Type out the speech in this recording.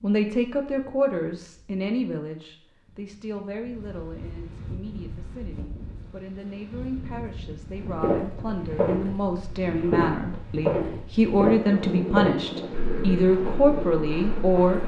When they take up their quarters in any village, they steal very little in its immediate vicinity, but in the neighboring parishes they rob and plunder in the most daring manner. He ordered them to be punished, either corporally or